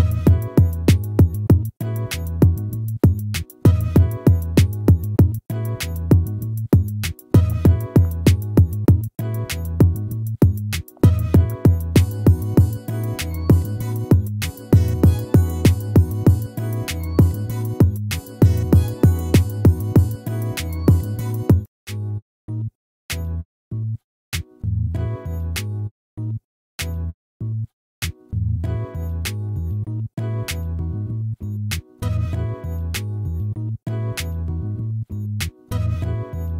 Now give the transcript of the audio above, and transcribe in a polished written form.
(no speech)